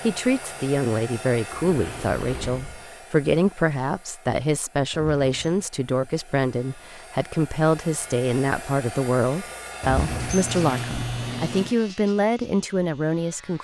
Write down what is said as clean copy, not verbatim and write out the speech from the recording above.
He treats the young lady very coolly, thought Rachel, forgetting perhaps that his special relations to Dorcas Brandon had compelled his stay in that part of the world. Well, Mr. Larkham, I think you have been led into an erroneous conclusion.